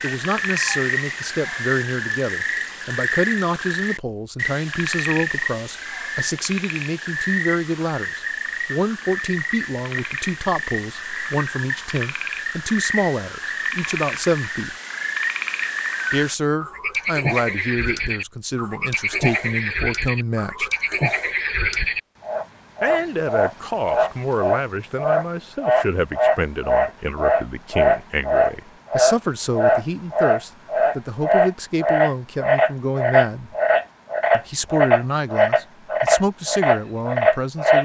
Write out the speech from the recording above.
It was not necessary to make the steps very near together, and by cutting notches in the poles and tying pieces of rope across, I succeeded in making 2 very good ladders, one 14 feet long with the 2 top poles, one from each tent, and 2 small ladders, each about 7 feet. Dear sir, I am glad to hear that there is considerable interest taken in the forthcoming match. And at a cost more lavish than I myself should have expended on it, interrupted the king angrily. I suffered so with the heat and thirst that the hope of escape alone kept me from going mad. He sported an eyeglass and smoked a cigarette while in the presence of